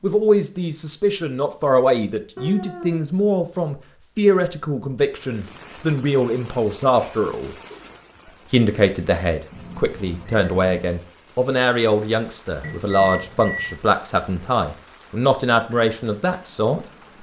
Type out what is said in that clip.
with always the suspicion not far away that you did things more from theoretical conviction than real impulse after all. He indicated the head, quickly turned away again, of an airy old youngster with a large bunch of black satin tie. Not in admiration of that sort,